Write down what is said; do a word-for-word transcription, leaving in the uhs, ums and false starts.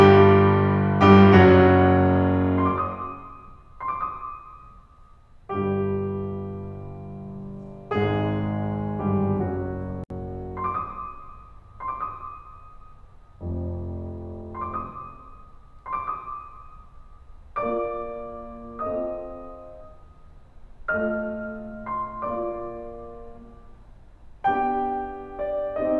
(no speech)